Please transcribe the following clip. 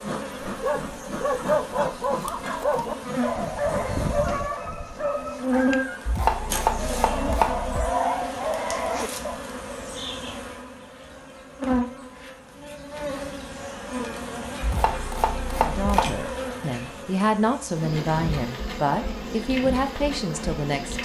He had not so many by him, but if he would have patience till the next